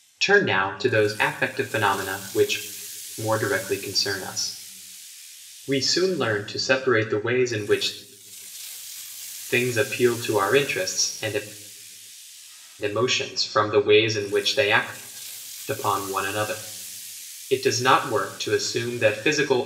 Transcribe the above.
Turn now to those affective phenomena which more directly concern us. We soon learn to separate the ways in which things appeal to our interests and emotions from the ways in which they act upon one another. It does not work to assume that physical